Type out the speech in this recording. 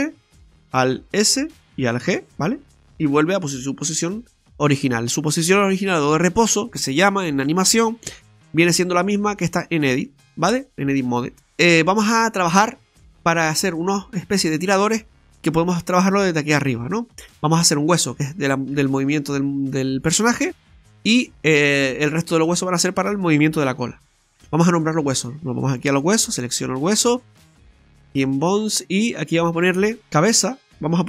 al S y al G, ¿vale? Y vuelve a su posición original. Su posición original o de reposo, que se llama en animación, viene siendo la misma que está en Edit, ¿vale? En Edit Mode. Vamos a trabajar para hacer una especie de tiradores que podemos trabajarlo desde aquí arriba, ¿no? Vamos a hacer un hueso que es del movimiento del personaje y el resto de los huesos van a ser para el movimiento de la cola. Vamos a nombrar los huesos. Nos vamos aquí a los huesos, selecciono el hueso y en Bones y aquí vamos a ponerle cabeza. Vamos a